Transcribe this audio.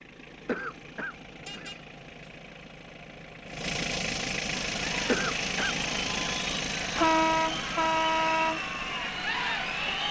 (no speech)